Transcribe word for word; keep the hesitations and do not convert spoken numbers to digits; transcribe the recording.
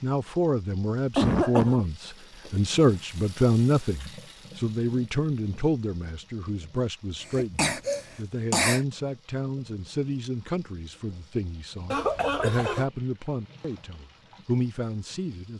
Now four of them were absent four months, and searched, but found nothing. So they returned and told their master, whose breast was straightened, that they had ransacked towns and cities and countries for the thing he saw, and had happened upon a storyteller, whom he found seated at